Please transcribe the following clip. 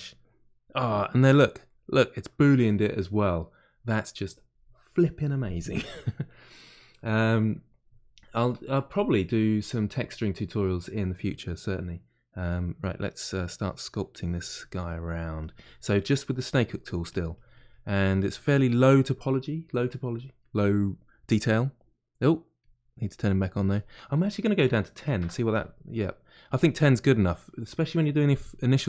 And then look, it's booleaned it as well. That's just flipping amazing. I'll probably do some texturing tutorials in the future, certainly. Right, let's start sculpting this guy around. So just with the snake hook tool still, and it's fairly low detail. Oh, need to turn him back on though. I'm actually going to go down to 10, see what that, yeah. I think 10's good enough, especially when you're doing initial